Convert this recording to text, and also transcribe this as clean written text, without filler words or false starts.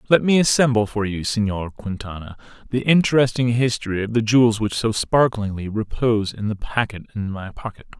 Let me assemble for you, Signor Quintana, the interesting history of the jewels which so sparklingly repose in the packet in my pocket.